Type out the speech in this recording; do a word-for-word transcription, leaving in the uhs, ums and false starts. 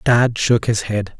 Tad shook his head.